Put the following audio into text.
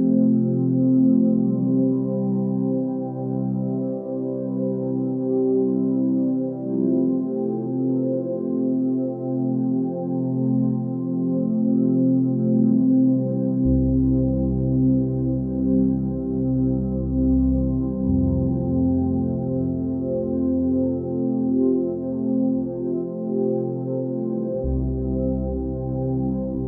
(no speech)